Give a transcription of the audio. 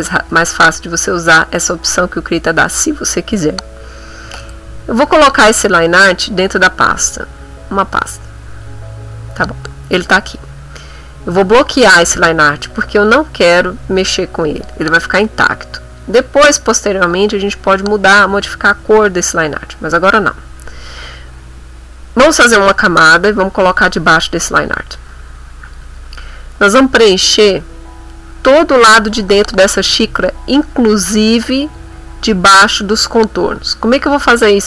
mais fácil de você usar essa opção que o Krita dá, se você quiser. Eu vou colocar esse line art dentro da pasta, uma pasta. Tá bom, ele tá aqui. Eu vou bloquear esse line art, porque eu não quero mexer com ele. Ele vai ficar intacto. Depois, posteriormente, a gente pode mudar, modificar a cor desse line art, mas agora não. Vamos fazer uma camada e vamos colocar debaixo desse line art. Nós vamos preencher todo o lado de dentro dessa xícara, inclusive debaixo dos contornos. Como é que eu vou fazer isso?